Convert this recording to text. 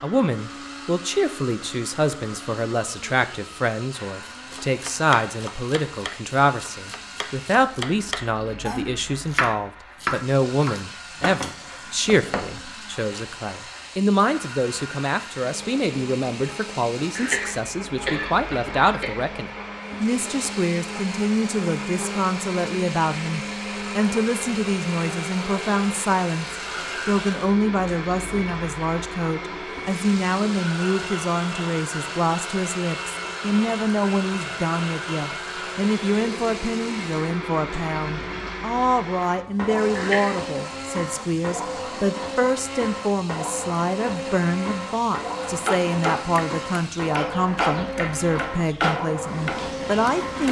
A woman will cheerfully choose husbands for her less attractive friends or take sides in a political controversy without the least knowledge of the issues involved, but no woman ever cheerfully chose a clown. In the minds of those who come after us, we may be remembered for qualities and successes which we quite left out of the reckoning. Mr. Squeers continued to look disconsolately about him, and to listen to these noises in profound silence, broken only by the rustling of his large coat, as he now and then moved his arm to raise his gloss to his lips. You never know when he's done with you. And if you're in for a penny, you're in for a pound. All right, and very laudable, said Squeers. But first and foremost, Slider, burn the bark. To say in that part of the country I come from, observed Peg complacently. But I think